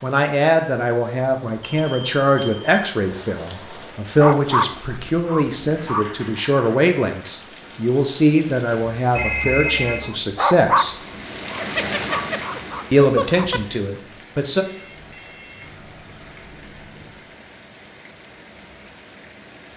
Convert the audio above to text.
When I add that I will have my camera charged with X-ray film, a film which is peculiarly sensitive to the shorter wavelengths, you will see that I will have a fair chance of success. Deal of attention to it, but so